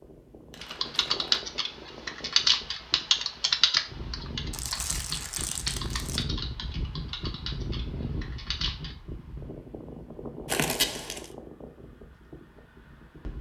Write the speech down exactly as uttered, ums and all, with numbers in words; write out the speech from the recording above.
(no speech)